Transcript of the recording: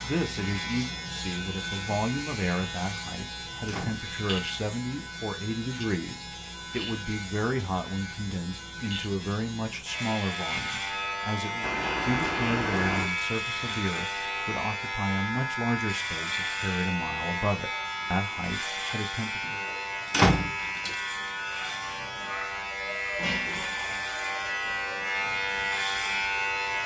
This, it is easy to see that if a volume of air at that height had a temperature of 70 or 80 degrees, it would be very hot when condensed into a very much smaller volume, as it would. Cubic feet of air on the surface of the earth would occupy a much larger space if carried a mile above it. That height had a temperature.